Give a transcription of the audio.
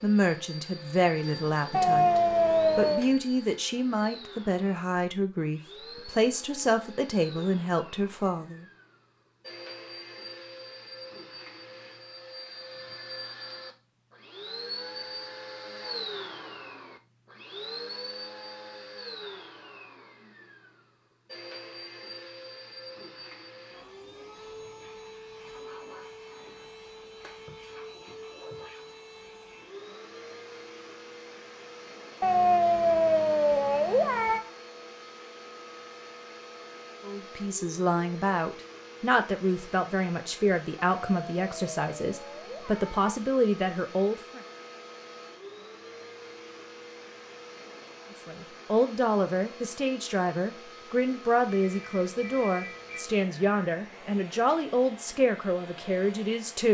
The merchant had very little appetite, but Beauty, that she might the better hide her grief, placed herself at the table and helped her father. Pieces lying about. Not that Ruth felt very much fear of the outcome of the exercises, but the possibility that her old friend, old Dolliver, the stage driver, grinned broadly as he closed the door. "Stands yonder, and a jolly old scarecrow of a carriage it is too."